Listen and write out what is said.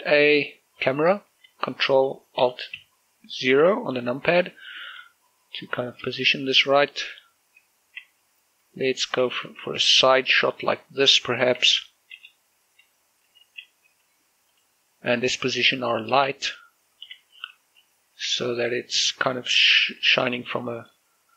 a camera, Control-Alt-0 on the numpad to kind of position this right. Let's go for a side shot like this perhaps. And let's position our light so that it's kind of shining from a